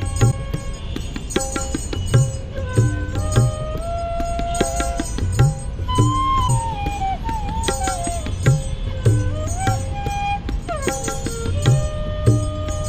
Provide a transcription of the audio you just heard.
(no speech)